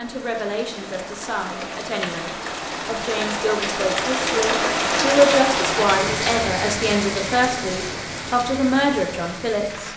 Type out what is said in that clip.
and to revelations as to some, at any rate, of James Gildersleeve's history, we were just as wise as ever as the end of the first week, after the murder of John Phillips.